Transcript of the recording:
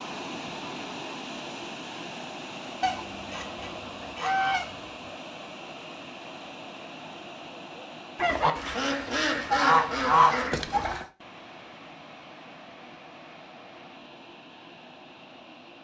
(no speech)